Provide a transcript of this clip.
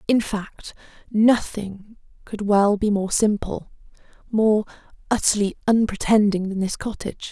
In fact, nothing could well be more simple, more utterly unpretending than this cottage.